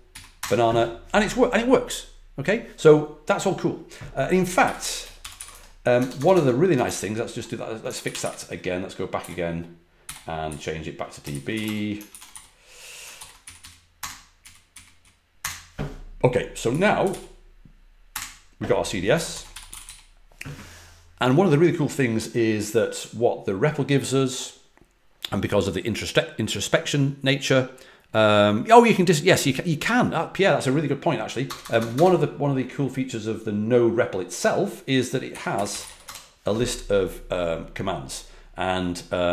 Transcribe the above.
banana, and it works. Okay, so that's all cool. In fact, one of the really nice things, let's just do that. Let's fix that again. Let's go back again and change it back to DB. Okay, so now we've got our CDS. And one of the really cool things is that what the REPL gives us, and because of the introspection nature, you can just, yes, you can. Pierre, that's a really good point, actually. One of the cool features of the Node REPL itself is that it has a list of commands, and